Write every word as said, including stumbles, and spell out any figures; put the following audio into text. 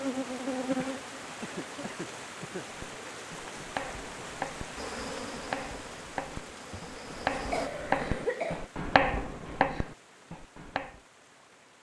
(no speech)